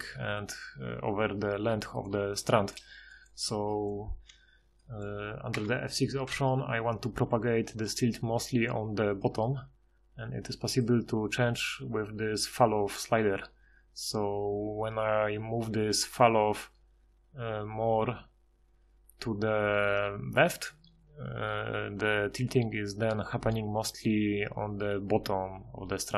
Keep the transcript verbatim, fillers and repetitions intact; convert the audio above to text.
and uh, over the length of the strand. So uh, under the F six option I want to propagate this tilt mostly on the bottom, and it is possible to change with this fall off slider. So when I move this fall off uh, more to the left, uh, the tilting is then happening mostly on the bottom of the strand.